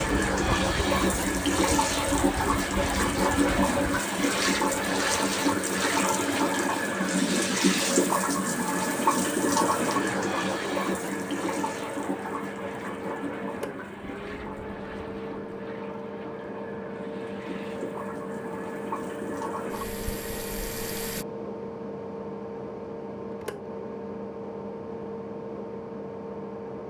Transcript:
(no speech)